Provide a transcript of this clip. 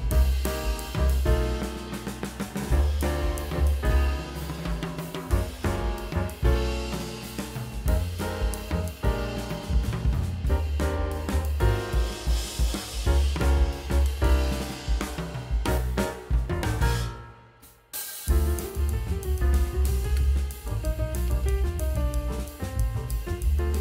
(no speech)